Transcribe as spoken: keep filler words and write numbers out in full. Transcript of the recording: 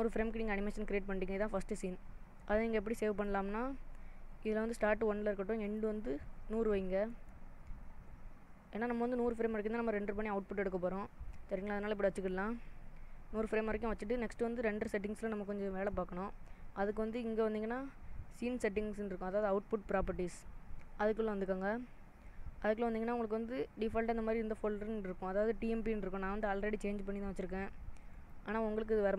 ஒரு ஃப்ரேம்க்கு நீங்கள் animation create பண்ணிட்டீங்க. இதான் ஃபஸ்ட்டு சீன். அதை நீங்கள் எப்படி சேவ் பண்ணலாம்னா இதில் வந்து ஸ்டார்ட் ஒன்னில் இருக்கட்டும், எண்டு வந்து நூறு வைங்க. ஏன்னா நம்ம வந்து நூறு ஃப்ரேம் வரைக்கும் தான் நம்ம ரெண்டர் பண்ணி அவுட்புட் எடுக்க போகிறோம் சரிங்களா. அதனால் இப்படி வச்சுக்கலாம். நூறு ஃப்ரேம் வரைக்கும் வச்சுட்டு நெக்ஸ்ட் வந்து ரெண்டர் செட்டிங்ஸில் நம்ம கொஞ்சம் வேலை பார்க்கணும். அதுக்கு வந்து இங்கே வந்தீங்கன்னா சீன் செட்டிங்ஸ்ன்னு இருக்கும், அதாவது அவுட்புட் ப்ராப்பர்ட்டிஸ். அதுக்குள்ளே வந்துக்கோங்க. அதுக்குள்ளே வந்தீங்கன்னா உங்களுக்கு வந்து டிஃபால்ட்டாக இந்த மாதிரி இந்த ஃபோல்டர்னு இருக்கும், அதாவது டிஎம்பின்னு இருக்கும். நான் வந்து ஆல்ரெடி சேஞ்ச் பண்ணி தான் வச்சுருக்கேன். ஆனால் உங்களுக்கு இது வேறு